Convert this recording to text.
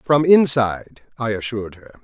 From inside, I assured her.